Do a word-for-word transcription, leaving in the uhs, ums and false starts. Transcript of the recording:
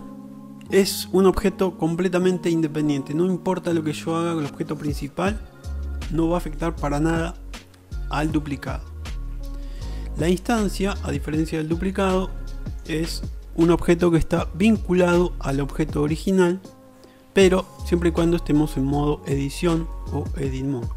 Es un objeto completamente independiente. No importa lo que yo haga con el objeto principal, no va a afectar para nada al duplicado. La instancia, a diferencia del duplicado, es un objeto que está vinculado al objeto original, pero siempre y cuando estemos en modo edición o edit mode.